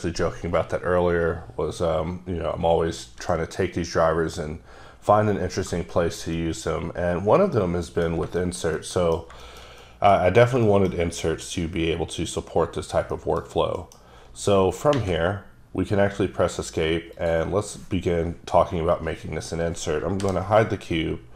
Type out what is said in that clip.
joking about that earlier, was I'm always trying to take these drivers and find an interesting place to use them, and one of them has been with inserts. So I definitely wanted inserts to be able to support this type of workflow. So from here we can actually press escape, and let's begin talking about making this an insert. I'm going to hide the cube,